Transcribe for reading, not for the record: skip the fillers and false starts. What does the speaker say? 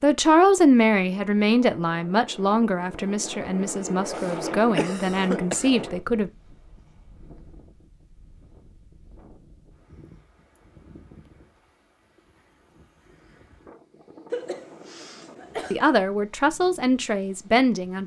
Though Charles and Mary had remained at Lyme much longer after Mr. and Mrs. Musgrove's going than Anne conceived they could have. The other were trestles and trays bending under